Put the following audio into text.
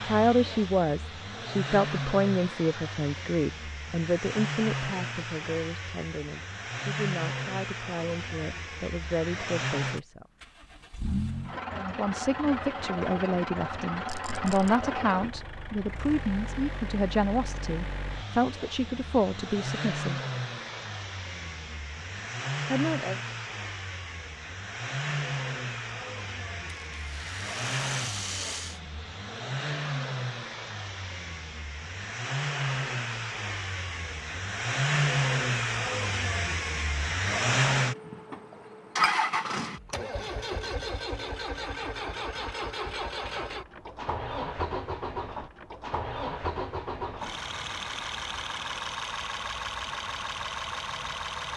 Child as she was, she felt the poignancy of her friend's grief, and with the infinite tact of her girlish tenderness, she did not try to pry into it, but was ready to assert herself. Won signal victory over Lady Lufton, and on that account, with a prudence equal to her generosity, felt that she could afford to be submissive. Her mother.